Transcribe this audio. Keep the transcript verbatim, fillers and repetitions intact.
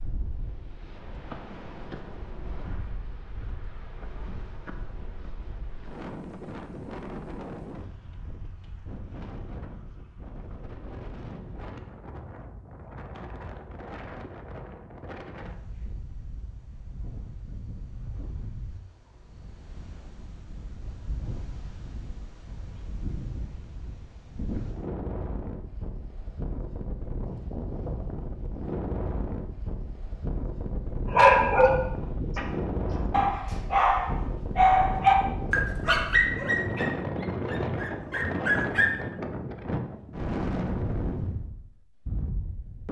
(no speech)